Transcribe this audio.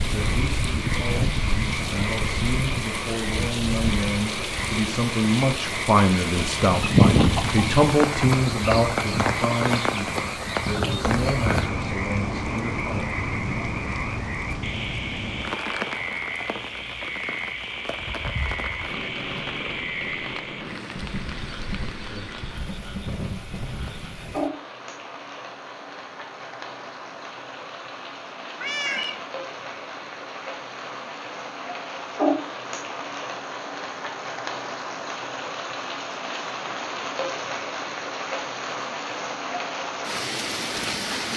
To be something much finer than stout fight. They tumbled teams about to find people. There was no match for one's